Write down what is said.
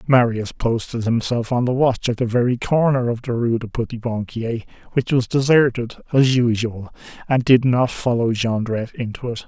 Marius posted himself on the watch at the very corner of the Rue de Petit-Banquier, which was deserted, as usual, and did not follow Jondrette into it.